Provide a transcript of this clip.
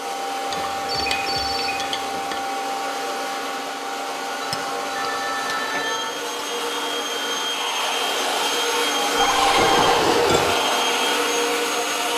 (no speech)